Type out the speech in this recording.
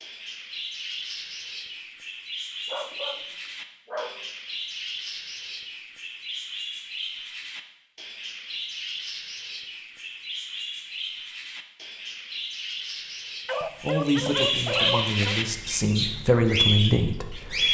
All these little things that one may have missed seem very little indeed,